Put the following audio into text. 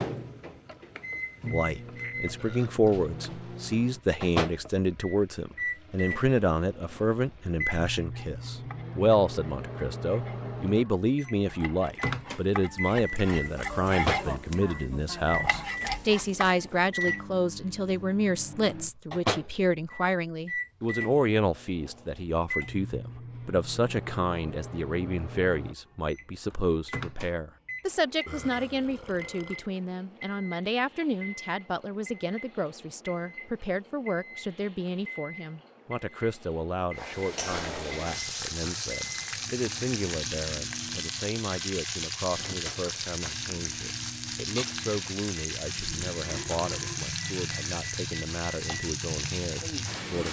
Light, and springing forwards, seized the hand extended towards him, and imprinted on it a fervent and impassioned kiss. "Well," said Monte Cristo, "you may believe me if you like, but it is my opinion that a crime has been committed in this house." Dacey's eyes gradually closed until they were mere slits through which he peered inquiringly. It was an oriental feast that he offered to them, but of such a kind as the Arabian fairies might be supposed to prepare. The subject was not again referred to between them, and on Monday afternoon Tad Butler was again at the grocery store, prepared for work should there be any for him. Monte Cristo allowed a short time to elapse, and then said, "It is singular, Baron, but the same idea came across me the first time I came here. It looked so gloomy I should never have thought it if my steward had not taken the matter into his own hands, short of